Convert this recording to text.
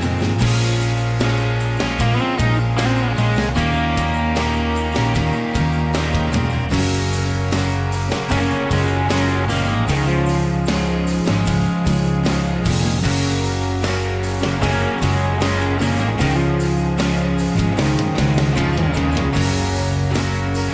(no speech)